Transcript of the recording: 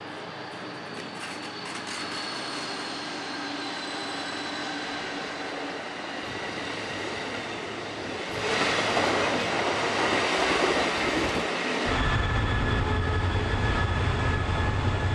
(no speech)